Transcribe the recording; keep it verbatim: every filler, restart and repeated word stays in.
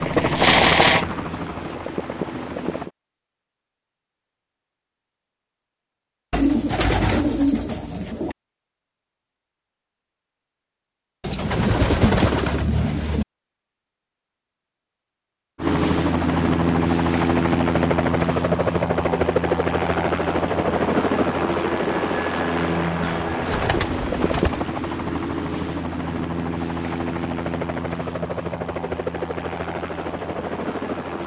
(no speech)